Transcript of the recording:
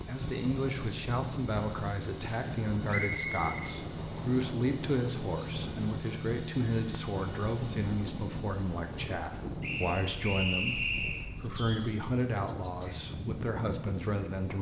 As the English with shouts and battle cries attacked the unguarded Scots, Bruce leaped to his horse, and with his great two-handed sword drove his enemies before him like chaff. Wives joined them, preferring to be hunted outlaws with their husbands rather than to